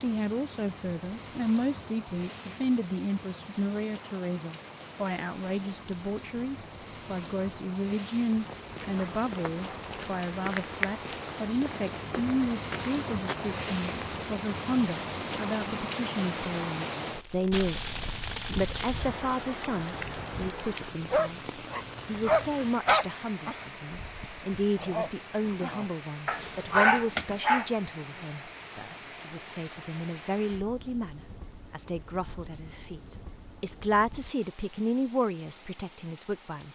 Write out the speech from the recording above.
He had also further, and most deeply, offended the Empress Maria Theresa by outrageous debaucheries, by gross irreligion, and above all, by a rather flat but in effect stingingly satirical description of her conduct about the petition period. They knew it, but as their father's sons they acquitted themselves. He was so much the humblest of them, indeed he was the only humble one, that Wendy was specially gentle with him, but he would say to them in a very lordly manner, as they groveled at his feet, "Is glad to see the Piccaninny warriors protecting his wigwam.